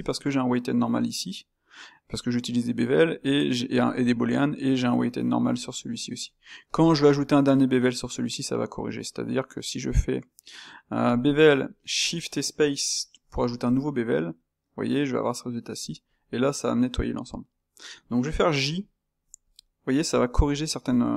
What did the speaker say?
parce que j'ai un weighted normal ici, parce que j'utilise des bevel et des booleans, et j'ai un weighted normal sur celui-ci aussi. Quand je vais ajouter un dernier bevel sur celui-ci, ça va corriger, c'est-à-dire que si je fais bevel, shift et space pour ajouter un nouveau bevel, vous voyez, je vais avoir ce résultat-ci, et là ça va me nettoyer l'ensemble. Donc je vais faire J, vous voyez, ça va corriger certaines